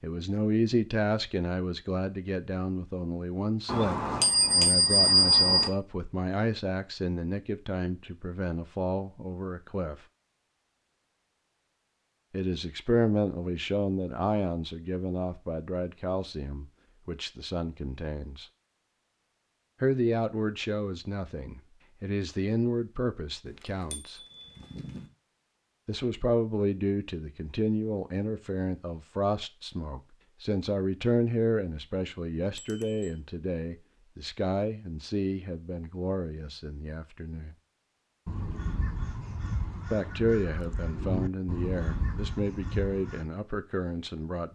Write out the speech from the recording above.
It was no easy task, and I was glad to get down with only one slip when I brought myself up with my ice axe in the nick of time to prevent a fall over a cliff. It is experimentally shown that ions are given off by dried calcium, which the sun contains. Here the outward show is nothing. It is the inward purpose that counts. This was probably due to the continual interference of frost smoke. Since our return here, and especially yesterday and today, the sky and sea have been glorious in the afternoon. Bacteria have been found in the air. This may be carried in upper currents and brought